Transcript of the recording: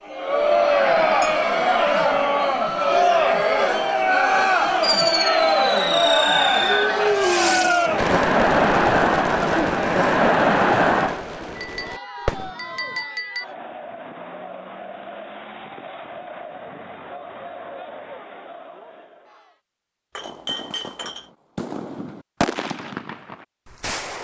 (no speech)